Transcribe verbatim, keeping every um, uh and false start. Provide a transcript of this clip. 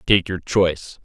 Take your choice.